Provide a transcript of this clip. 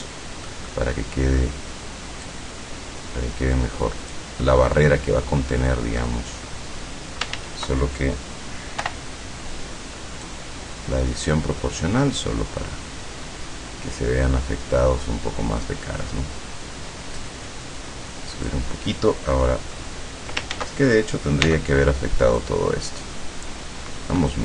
para que quede mejor la barrera que va a contener, digamos. Solo que la división proporcional solo para que se vean afectados un poco más de caras, ¿no? Subir un poquito. Ahora, es que de hecho tendría que haber afectado todo esto. Vamos